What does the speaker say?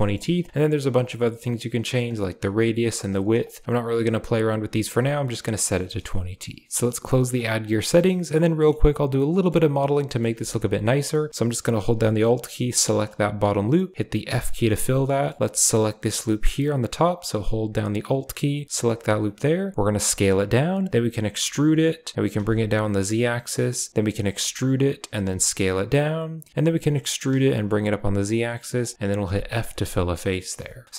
20 teeth. And then there's a bunch of other things you can change, like the radius and the width. I'm not really going to play around with these for now. I'm just going to set it to 20 teeth. So let's close the add gear settings, and then real quick I'll do a little bit of modeling to make this look a bit nicer. So I'm just going to hold down the Alt key, select that bottom loop, hit the F key to fill that. Let's select this loop here on the top, so hold down the Alt key, select that loop there. We're going to scale it down, then we can extrude it, and we can bring it down the Z-axis, then we can extrude it and then scale it down, and then we can extrude it and bring it up on the Z-axis, and then we'll hit F to fill a face there.